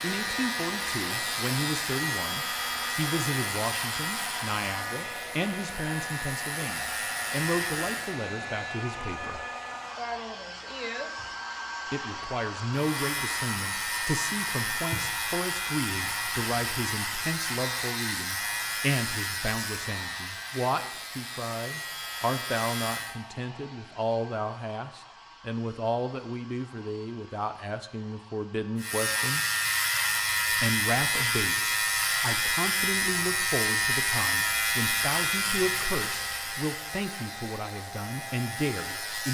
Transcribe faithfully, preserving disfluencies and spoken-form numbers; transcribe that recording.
In eighteen forty-two, when he was thirty-one, he visited Washington, Niagara, and his parents in Pennsylvania, and wrote delightful letters back to his paper. It requires no great discernment to see from whence Horace Greeley derived his intense love for reading and his boundless energy. "What," he cried, "art thou not contented with all thou hast, and with all that we do for thee, without asking the forbidden question?" And wrath abates. I confidently look forward to the time when thousands who have cursed will thank me for what I have done and dare